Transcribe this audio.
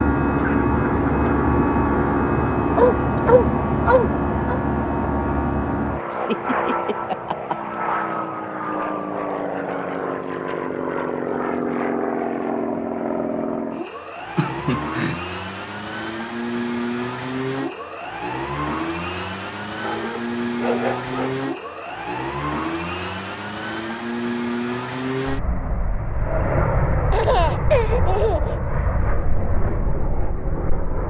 (no speech)